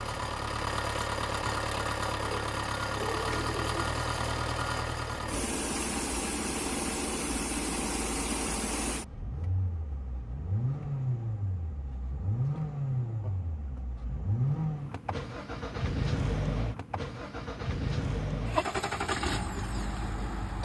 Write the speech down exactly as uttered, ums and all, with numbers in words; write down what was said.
(no speech)